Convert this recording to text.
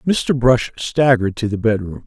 Mr. Brush staggered to the bedroom.